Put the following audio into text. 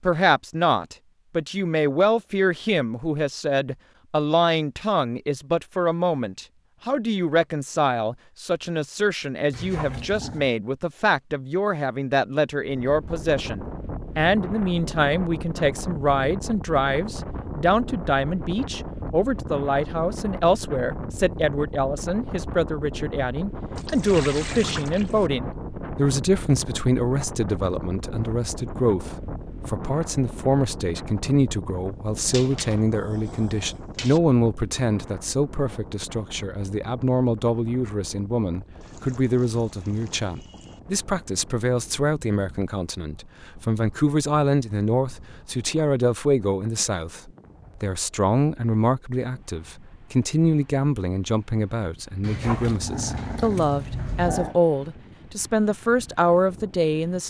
Perhaps not, but you may well fear him who has said, "A lying tongue is but for a moment." How do you reconcile such an assertion as you have just made with the fact of your having that letter in your possession? And in the meantime, we can take some rides and drives down to Diamond Beach, over to the lighthouse and elsewhere, said Edward Ellison, his brother Richard adding, and do a little fishing and boating. There is a difference between arrested development and arrested growth, for parts in the former state continue to grow while still retaining their early condition. No one will pretend that so perfect a structure as the abnormal double uterus in woman could be the result of mere chance. This practice prevails throughout the American continent, from Vancouver's Island in the north to Tierra del Fuego in the south. They are strong and remarkably active, continually gambling and jumping about and making grimaces. Loved, as of old, to spend the first hour of the day in the